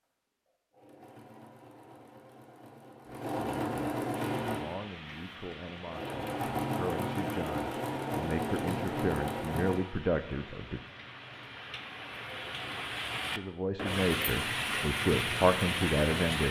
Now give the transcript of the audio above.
Long and mutual animosity growing to John will make her interference merely productive of the voice of nature, we should hearken to that of ambition.